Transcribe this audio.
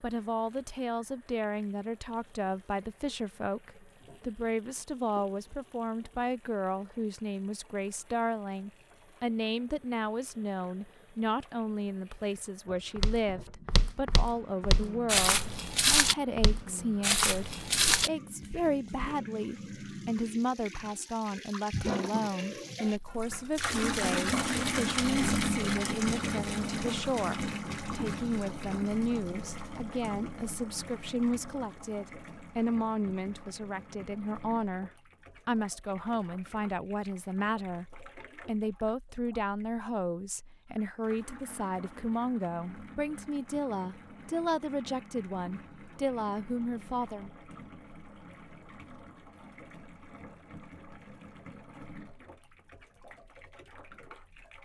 But of all the tales of daring that are talked of by the fisher folk, the bravest of all was performed by a girl whose name was Grace Darling, a name that now is known not only in the places where she lived, but all over the world. "My head aches," he answered. "It aches very badly." And his mother passed on and left him alone. In the course of a few days, the fishermen succeeded in returning to the shore, taking with them the news. Again, a subscription was collected, and a monument was erected in her honor. "I must go home and find out what is the matter." And they both threw down their hoes and hurried to the side of Kumongo. "Bring to me Dilla, Dilla the rejected one, Dilla whom her father..."